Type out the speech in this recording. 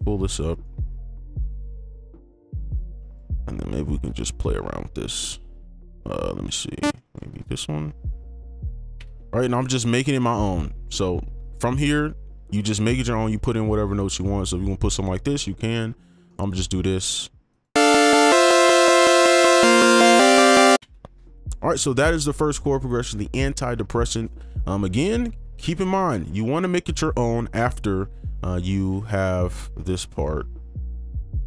pull this up. And then maybe we can just play around with this. Let me see, maybe this one. All right, now I'm just making it my own. So from here, you just make it your own. You put in whatever notes you want. So if you want to put something like this, you can. I'm gonna just do this. All right, so that is the first chord progression, the antidepressant. Again, keep in mind, you want to make it your own after you have this part.